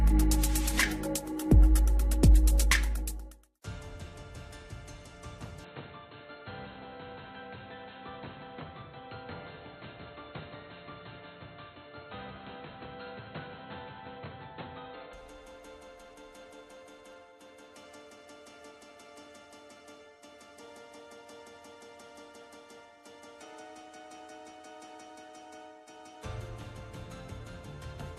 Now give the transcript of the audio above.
(no speech)